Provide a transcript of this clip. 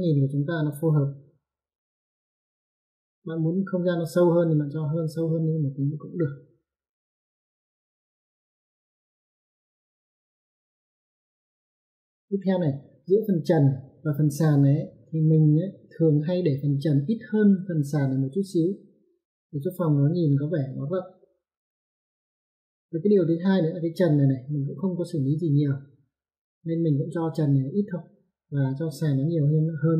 nhìn của chúng ta nó phù hợp. Bạn muốn không gian nó sâu hơn thì bạn cho hơn sâu hơn nhưng một tí cũng được. Tiếp theo này, giữa phần trần và phần sàn này thì mình thường hay để phần trần ít hơn phần sàn này một chút xíu để cho phòng nó nhìn có vẻ nó rộng. Và cái điều thứ hai nữa là cái trần này mình cũng không có xử lý gì nhiều nên mình cũng cho trần này ít thôi và cho sàn nó nhiều hơn